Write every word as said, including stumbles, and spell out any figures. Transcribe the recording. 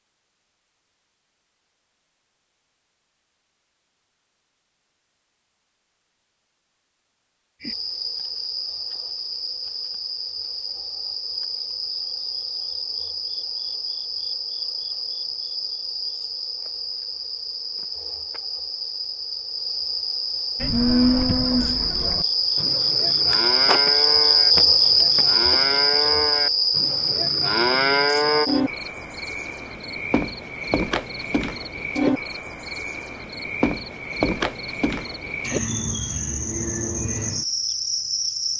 (no speech)